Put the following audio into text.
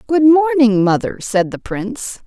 "Good morning, Mother," said the prince.